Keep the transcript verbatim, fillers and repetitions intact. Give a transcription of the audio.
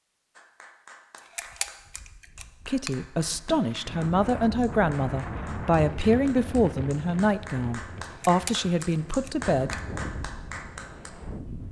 Kitty astonished her mother and her grandmother by appearing before them in her nightgown after she had been put to bed